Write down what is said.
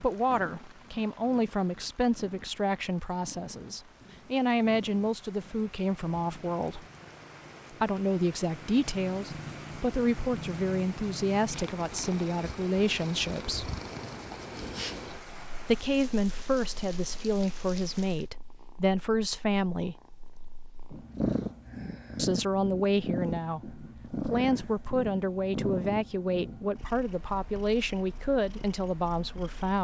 But water came only from expensive extraction processes, and I imagine most of the food came from off-world. I don't know the exact details, but the reports are very enthusiastic about symbiotic relationships. The caveman first had this feeling for his mate, then for his family. Horses are on the way here now. Plans were put underway to evacuate what part of the population we could until the bombs were found.